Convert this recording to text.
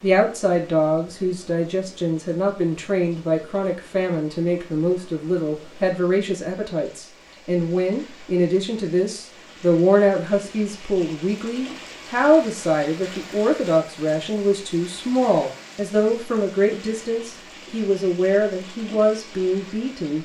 The outside dogs, whose digestions had not been trained by chronic famine to make the most of little, had voracious appetites, and when, in addition to this, the worn-out huskies pulled weakly, Hal decided that the orthodox ration was too small. As though from a great distance he was aware that he was being beaten,